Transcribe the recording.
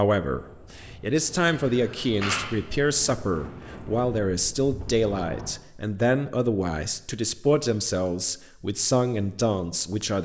However, it is time for the Achaeans to prepare supper while there is still daylight, and then otherwise to disport themselves with song and dance, which are